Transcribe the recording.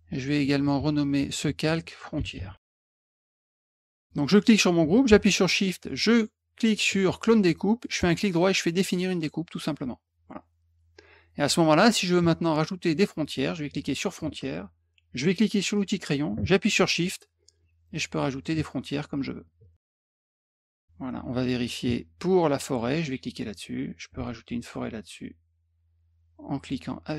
Je vais également renommer ce calque frontière. Donc je clique sur mon groupe, j'appuie sur Shift, je clique sur clone découpe, je fais un clic droit et je fais définir une découpe tout simplement. Voilà. Et à ce moment-là, si je veux maintenant rajouter des frontières, je vais cliquer sur frontières, je vais cliquer sur l'outil crayon, j'appuie sur Shift et je peux rajouter des frontières comme je veux. Voilà, on va vérifier pour la forêt, je vais cliquer là-dessus, je peux rajouter une forêt là-dessus en cliquant avec